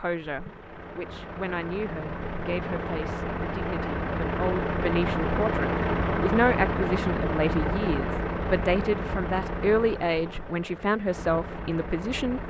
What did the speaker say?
composure, which, when I knew her, gave her face the dignity of an old Venetian portrait, is no acquisition of later years, but dated from that early age when she found herself in the position